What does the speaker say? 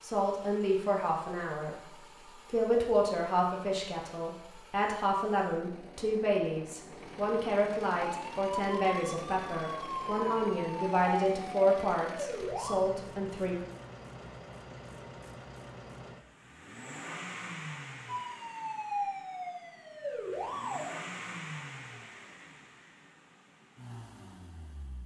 Salt and leave for half an hour. Fill with water half a fish kettle. Add half a lemon, 2 bay leaves, 1 carrot light or 10 berries of pepper, 1 onion divided into 4 parts, salt and 3.